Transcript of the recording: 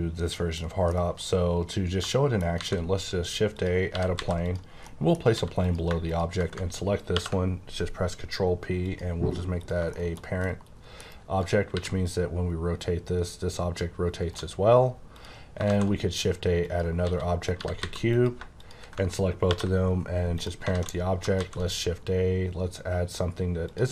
this version of Hardop. So to just show it in action, let's just Shift A, add a plane. We'll place a plane below the object and select this one. Just press Control P and we'll just make that a parent object, which means that when we rotate this object rotates as well. And we could Shift A, add another object like a cube and select both of them and just parent the object. Let's Shift A, let's add something that is